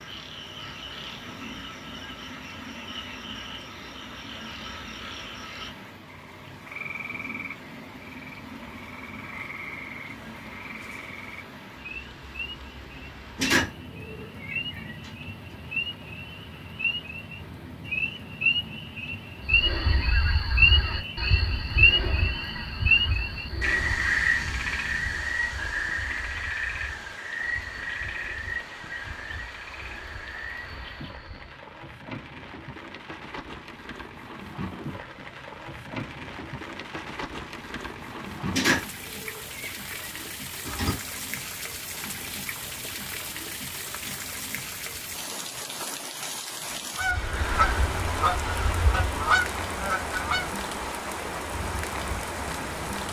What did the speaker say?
(no speech)